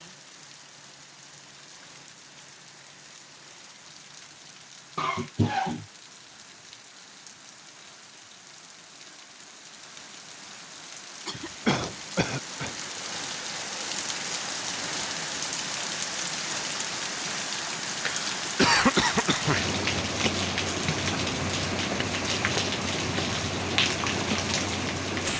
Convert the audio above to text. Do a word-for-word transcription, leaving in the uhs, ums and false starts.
(no speech)